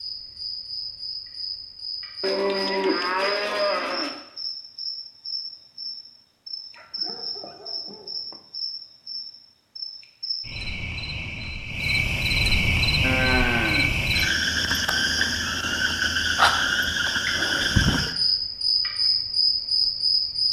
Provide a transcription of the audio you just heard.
(no speech)